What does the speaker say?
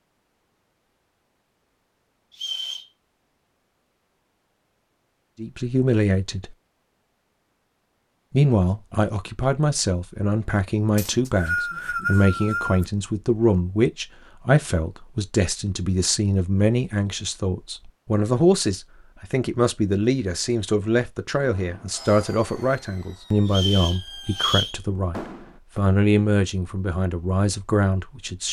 Deeply humiliated. Meanwhile, I occupied myself in unpacking my 2 bags and making acquaintance with the room, which, I felt, was destined to be the scene of many anxious thoughts. One of the horses, I think it must be the leader, seems to have left the trail here and started off at right angles. Hanging by the arm, he crept to the right, finally emerging from behind a rise of ground which had